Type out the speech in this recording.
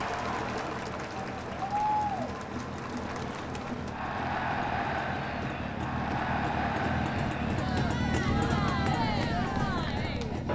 (no speech)